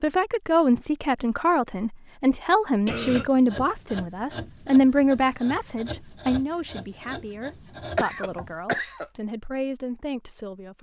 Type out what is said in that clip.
But if I could go and see Captain Carleton and tell him that she was going to Boston with us, and then bring her back a message, I know she'd be happier," thought the little girl, and had praised and thanked Sylvia